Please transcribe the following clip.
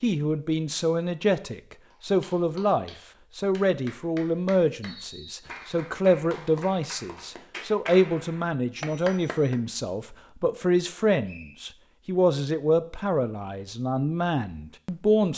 he who had been so energetic, so full of life, so ready for all emergencies, so clever at devices, so able to manage not only for himself but for his friends. He was, as it were, paralyzed and unmanned, born